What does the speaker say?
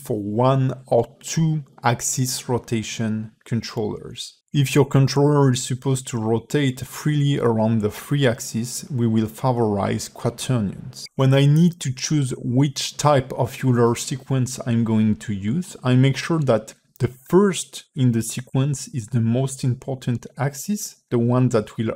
for 1 or 2 axis rotation controllers. If your controller is supposed to rotate freely around the 3 axes, we will favorize quaternions. When I need to choose which type of Euler sequence I'm going to use, I make sure that the first in the sequence is the most important axis, the one that will